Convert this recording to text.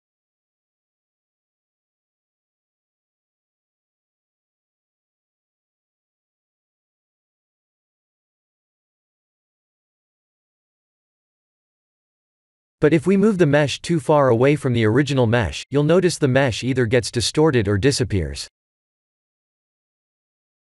But if we move the mesh too far away from the original mesh, you'll notice the mesh either gets distorted or disappears.